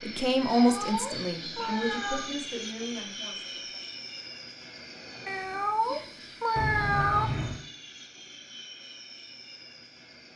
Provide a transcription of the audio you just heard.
It came almost instantly, and with a quickness that nearly unforced